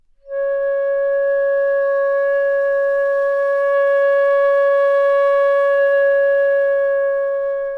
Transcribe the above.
(no speech)